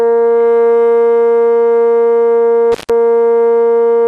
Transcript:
(no speech)